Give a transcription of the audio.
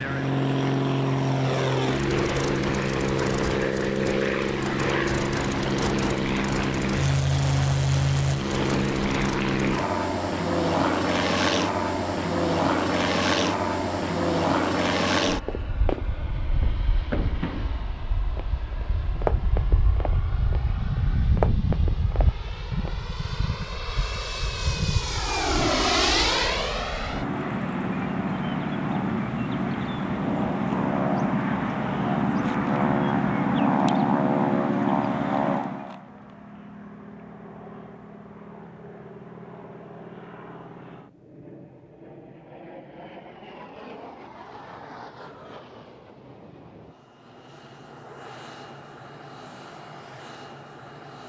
(no speech)